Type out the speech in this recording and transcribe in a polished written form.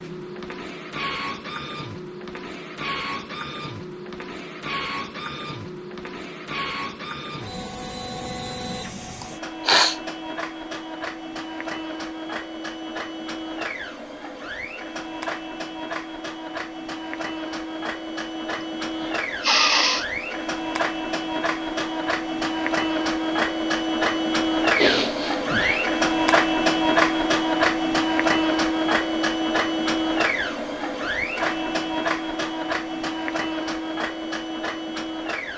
(no speech)